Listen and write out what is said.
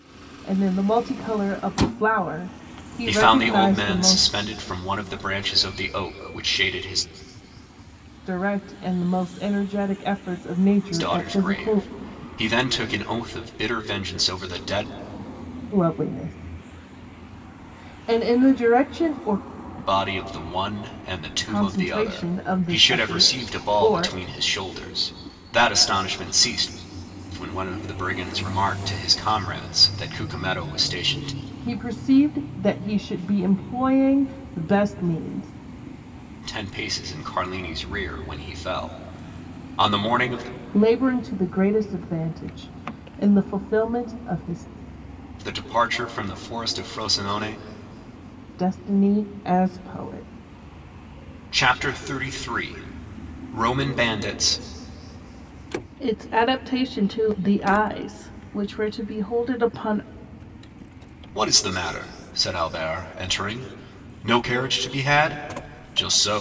And then the multicolor of the flower. He found the old man suspended from one of the branches of the oak which shaded his direct and the most energetic efforts of nature daughter's grave. He then took an oath of bitter vengeance over the dead loveliness. And in the direction or body of the one and the tomb of the other, he should have received a ball between his shoulders. That astonishment ceased when one of the brigands remarked to his comrades that Cucumetto was stationed. He perceived that he should be employing the best means. 10 paces in Carlini's rear when he fell. On the morning of laboring to the greatest advantage in the fulfillment of his the departure from the forest of Frosinone, destiny as poet. Chapter 33. Roman Bandits. Its adaptation to the eyes, which were to behold it upon... What is the matter? Said Albert, entering. No carriage to be had? Just so.